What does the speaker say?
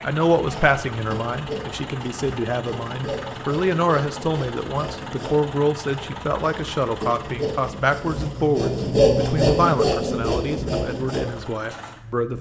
I know what was passing in her mind, if she can be said to have a mind, for Leonora has told me that once the poor girl said she felt like a shuttlecock being tossed backwards and forwards between the violent personalities of Edward and his wife, Barbara.